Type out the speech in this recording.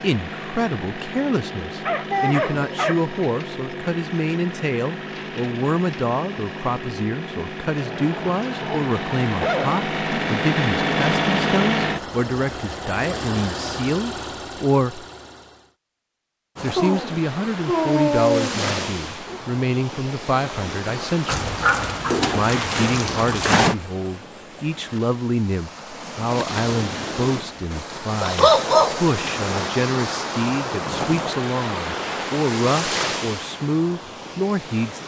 Incredible carelessness! And you cannot shoe a horse, or cut his mane and tail, or worm a dog, or crop his ears, or cut his dewflies, or reclaim a hawk, or give him his casting stones, or direct his diet when he eats seals, or... There seems to be $140 my due, remaining from the $500 I sent you. My beating heart is to behold each lovely nymph, our island boast and pride, push on a generous steed that sweeps along, or rough or smooth, nor heeds